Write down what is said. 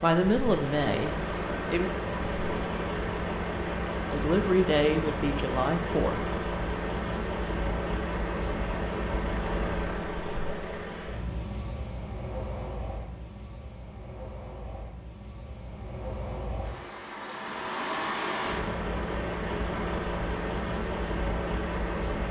By the middle of May, the delivery day would be July 4th.